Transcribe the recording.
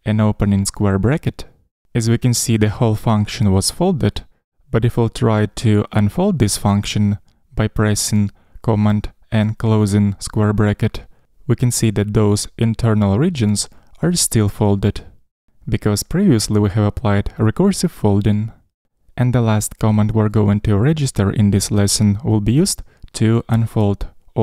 and opening square bracket. As we can see, the whole function was folded, but if we'll try to unfold this function by pressing Command and closing square bracket, we can see that those internal regions are still folded, because previously we have applied recursive folding. And the last command we're going to register in this lesson will be used to unfold